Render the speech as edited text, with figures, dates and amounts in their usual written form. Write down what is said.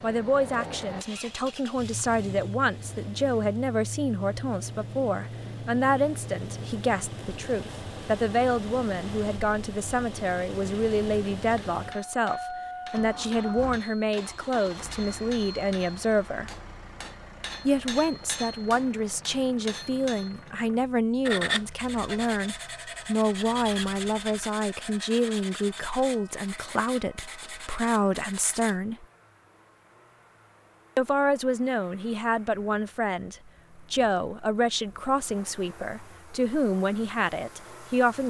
By the boy's actions, Mr. Tulkinghorn decided at once that Joe had never seen Hortense before. On that instant, he guessed the truth, that the veiled woman who had gone to the cemetery was really Lady Dedlock herself, and that she had worn her maid's clothes to mislead any observer. Yet whence that wondrous change of feeling, I never knew and cannot learn, nor why my lover's eye congealing grew cold and clouded, proud and stern. So far as was known, he had but one friend, Joe, a wretched crossing sweeper, to whom, when he had it, he often